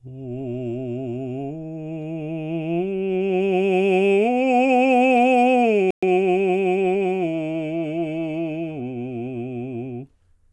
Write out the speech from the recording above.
(no speech)